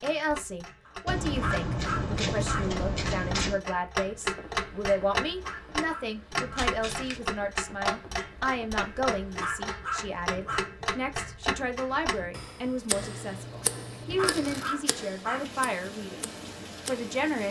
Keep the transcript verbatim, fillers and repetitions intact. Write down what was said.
Hey, Elsie, what do you think? With a questioning look down into her glad face. Will they want me? Nothing, replied Elsie with an arch smile. I am not going, you see, she added. Next, she tried the library, and was more successful. He was in an easy chair by the fire, reading. For the generous,